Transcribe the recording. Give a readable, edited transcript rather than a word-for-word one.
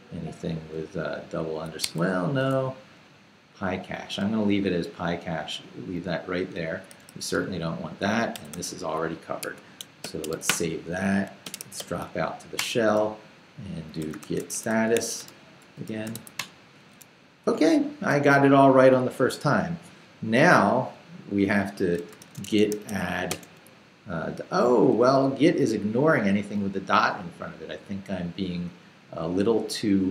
anything with double underscore. Well, no, PyCache. I'm going to leave it as PyCache. Leave that right there. We certainly don't want that, and this is already covered. So let's save that. Let's drop out to the shell and do git status again. Okay, I got it all right on the first time. Now we have to git add. Oh, well, git is ignoring anything with the dot in front of it. I think I'm being a little too